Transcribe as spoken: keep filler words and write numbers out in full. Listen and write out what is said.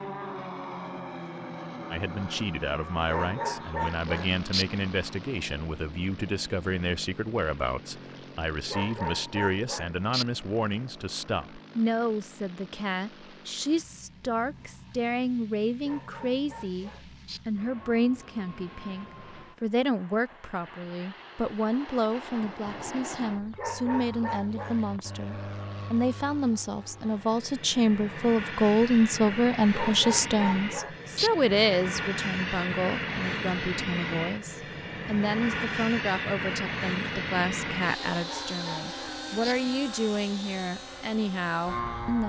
I had been cheated out of my rights, and when I began to make an investigation with a view to discovering their secret whereabouts, I received mysterious and anonymous warnings to stop. No, said the cat. She's stark, staring, raving crazy, and her brains can't be pink, for they don't work properly. But one blow from the blacksmith's hammer soon made an end of the monster, and they found themselves in a vaulted chamber full of gold and silver and precious stones. So it is, returned Bungle in a grumpy tone of voice. And then as the phonograph overtook them, the glass cat added sternly, "What are you doing here, anyhow?" And